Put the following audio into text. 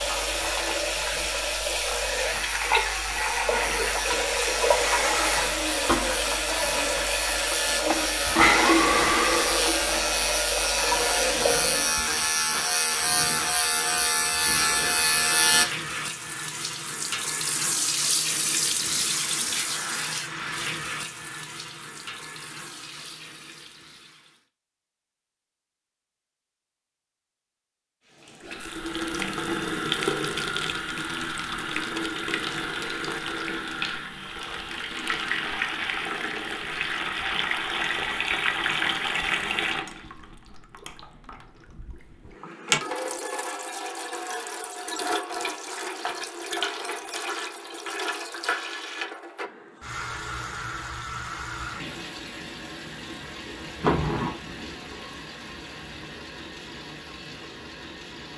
(no speech)